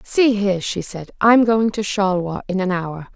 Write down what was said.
"See here," she said, "I'm going to Charleroi in an hour.